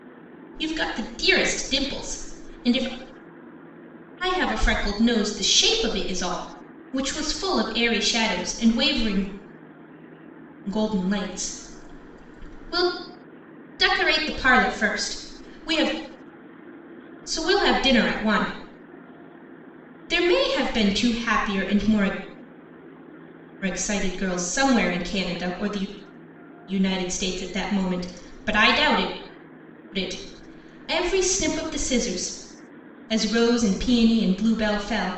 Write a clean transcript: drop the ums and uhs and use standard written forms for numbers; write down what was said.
You've got the dearest dimples, and if I have a freckled nose, the shape of it is all, which was full of airy shadows and wavering golden lights. We'll decorate the parlor first. So we'll have dinner at 1. There may have been 2 happier and more excited girls somewhere in Canada or the United States at that moment, but I doubt it. Every snip of the scissors, as Rose and Peony and Bluebell fell,